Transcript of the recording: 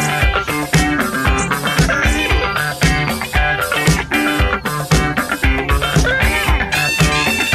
(no speech)